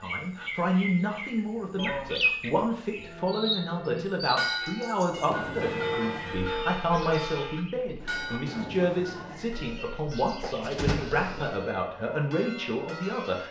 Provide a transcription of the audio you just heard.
time, for I knew nothing more of the matter. One fit following another, till about 3 hours after it proved to be, I found myself in bed, Mrs. Jervis sitting upon one side with a wrapper about her, and Rachel on the other.